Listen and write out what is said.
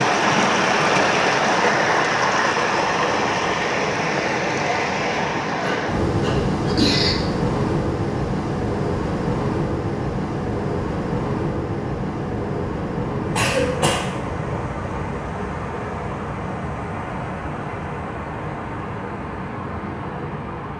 (no speech)